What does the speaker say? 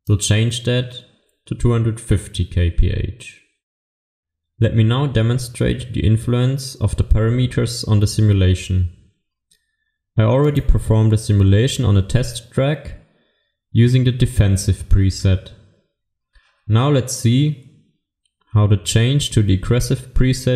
So change that to 250 kph. Let me now demonstrate the influence of the parameters on the simulation. I already performed a simulation on a test track using the defensive preset. Now let's see how the change to the aggressive preset